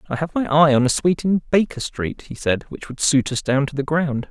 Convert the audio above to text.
"I have my eye on a suite in Baker Street," he said, "which would suit us down to the ground."